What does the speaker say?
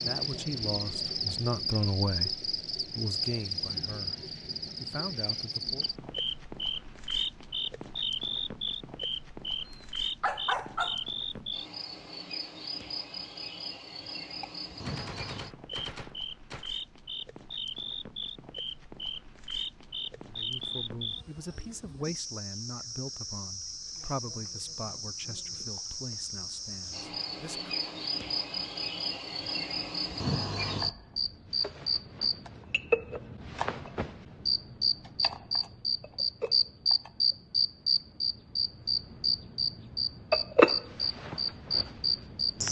That which he lost was not thrown away. It was gained by her. He found out that the poor... It was a piece of wasteland not built upon, probably the spot where Chesterfield Place now stands.